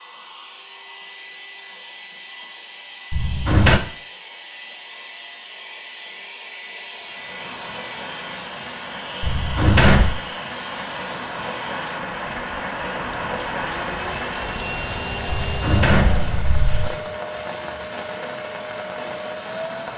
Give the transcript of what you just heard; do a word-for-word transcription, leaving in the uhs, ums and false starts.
(no speech)